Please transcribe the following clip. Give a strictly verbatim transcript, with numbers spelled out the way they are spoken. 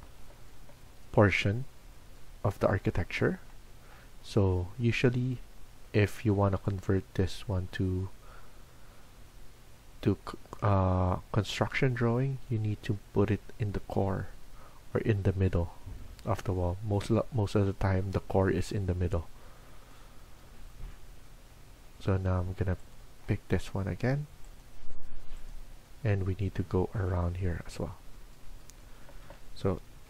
portion of the architecture. So usually if you want to convert this one to to uh, construction drawing, you need to put it in the core or in the middle of the wall. Most most of the time the core is in the middle. So now I'm gonna pick this one again, and we need to go around here as well. So